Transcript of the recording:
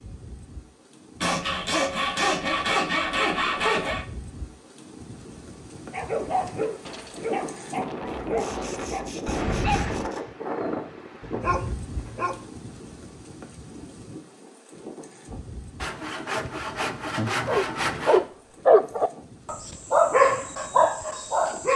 (no speech)